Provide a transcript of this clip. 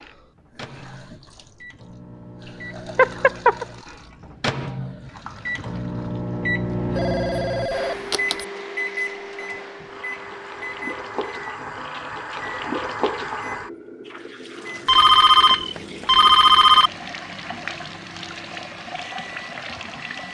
(no speech)